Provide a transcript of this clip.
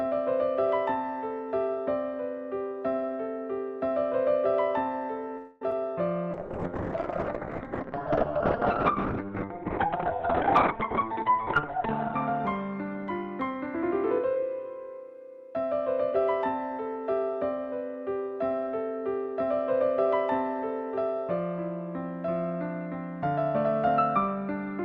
(no speech)